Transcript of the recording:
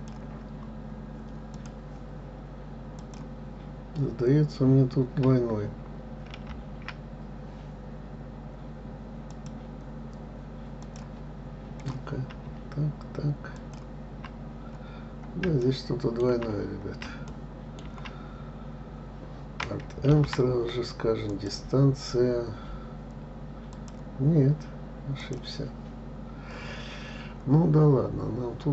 Задается мне тут двойной. Ну-ка, так. Да, здесь что-то двойное, ребят. Alt-M сразу же скажем, дистанция. Нет, ошибся. Ну да ладно, нам тут